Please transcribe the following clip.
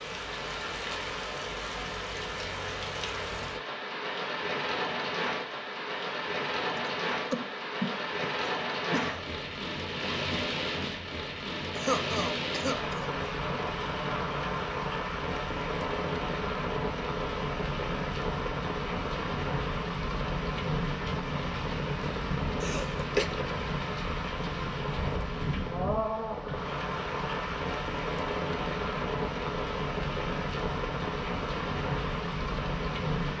(no speech)